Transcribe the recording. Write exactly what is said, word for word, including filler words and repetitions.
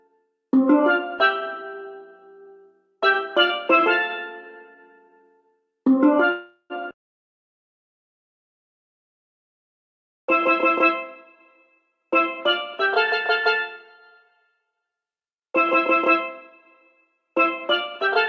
(no speech)